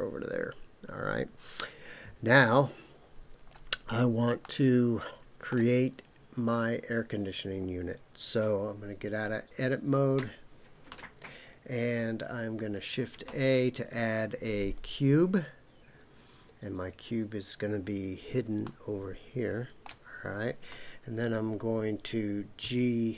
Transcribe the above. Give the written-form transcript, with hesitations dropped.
over to there. All right. Now I want to create my air conditioning unit. So I'm going to get out of edit mode, and I'm going to shift A to add a cube, and my cube is going to be hidden over here. All right, and then I'm going to G